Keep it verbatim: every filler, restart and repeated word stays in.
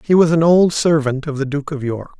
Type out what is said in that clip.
He was an old servant of the Duke of York.